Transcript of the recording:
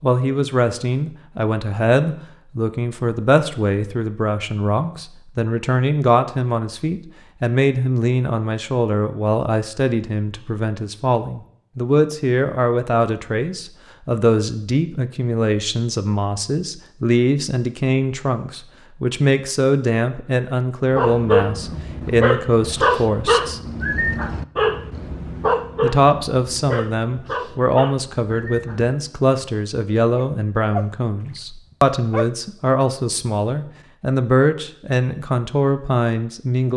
While he was resting, I went ahead, looking for the best way through the brush and rocks, then returning got him on his feet and made him lean on my shoulder while I steadied him to prevent his falling. The woods here are without a trace of those deep accumulations of mosses, leaves, and decaying trunks, which make so damp an unclearable mess in the coast forests. The tops of some of them were almost covered with dense clusters of yellow and brown cones. Cottonwoods are also smaller, and the birch and contour pines mingle